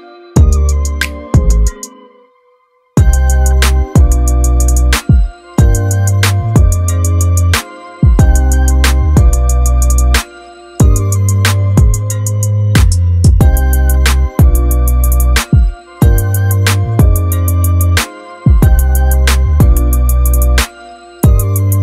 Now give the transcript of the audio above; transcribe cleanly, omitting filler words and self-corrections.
(no speech)